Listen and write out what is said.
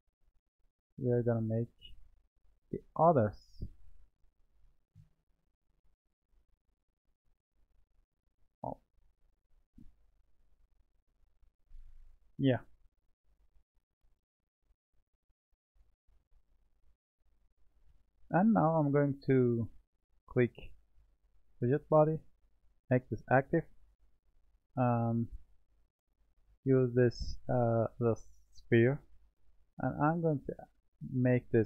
we are gonna make the others. Yeah. And now I'm going to click widget body, make this active, use this the sphere, and I'm going to make this